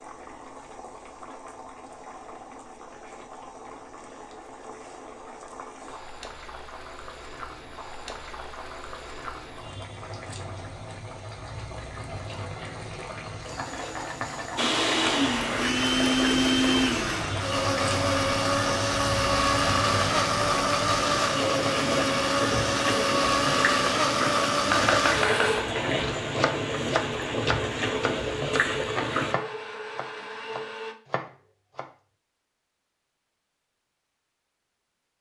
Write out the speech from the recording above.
(no speech)